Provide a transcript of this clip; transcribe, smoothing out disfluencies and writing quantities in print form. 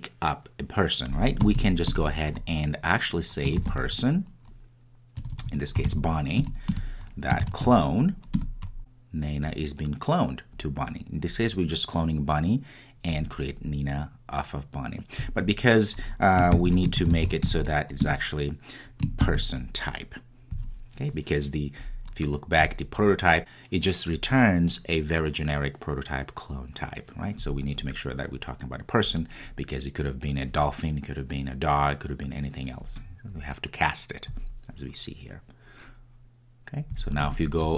up a person, right? We can just go ahead and actually say person, in this case Bonnie, that clone Nina is being cloned to Bonnie. In this case, we're just cloning Bonnie and create Nina off of Bonnie. But because we need to make it so that it's actually person type, okay? Because if you look back, the prototype, it just returns a very generic prototype clone type, right? So we need to make sure that we're talking about a person, because it could have been a dolphin, it could have been a dog, it could have been anything else. We have to cast it, as we see here. Okay, so now if you go